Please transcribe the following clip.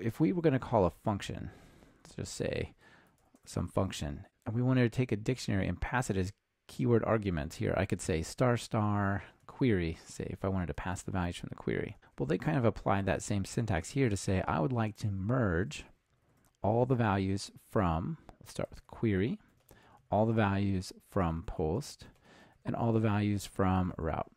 if we were going to call a function, let's just say some function, and we wanted to take a dictionary and pass it as keyword arguments here, I could say ** query, say if I wanted to pass the values from the query. Well, they kind of applied that same syntax here to say I would like to merge all the values from, let's start with query, all the values from post, and all the values from route.